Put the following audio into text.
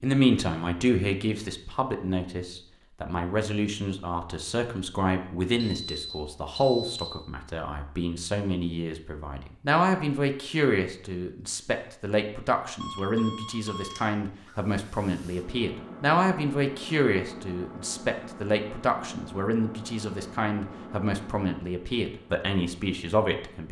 In the meantime, I do here give this public notice that my resolutions are to circumscribe within this discourse the whole stock of matter I have been so many years providing. Now, I have been very curious to inspect the late productions wherein the beauties of this kind have most prominently appeared. But any species of it can be